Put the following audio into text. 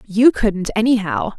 You couldn't anyhow.